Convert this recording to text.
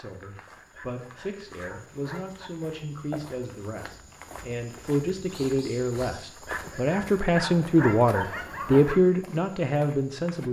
silver, but fixed air was not so much increased as the rest, and phlogisticated air less. But after passing through the water, they appeared not to have been sensibly